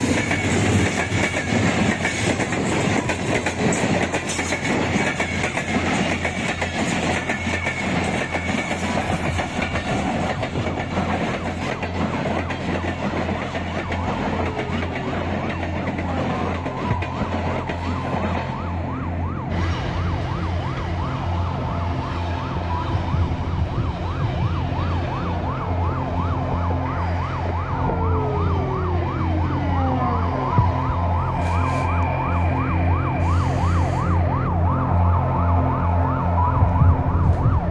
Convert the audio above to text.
(no speech)